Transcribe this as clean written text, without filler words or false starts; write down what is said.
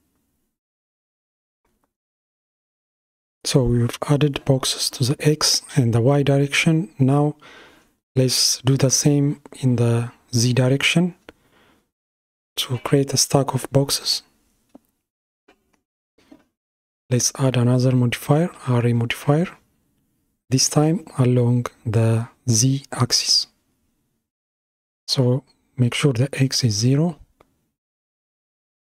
So we've added boxes to the X and the Y direction. Now let's do the same in the Z direction to create a stack of boxes. Let's add another modifier, array modifier, this time along the Z axis. So make sure the X is 0